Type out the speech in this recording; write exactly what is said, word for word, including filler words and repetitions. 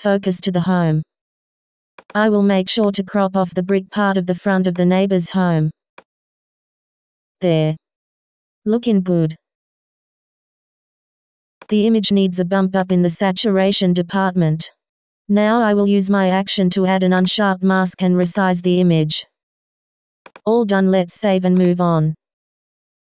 Focus to the home. I will make sure to crop off the brick part of the front of the neighbor's home. There. Looking good. The image needs a bump up in the saturation department. Now I will use my action to add an unsharp mask and resize the image. All done, let's save and move on.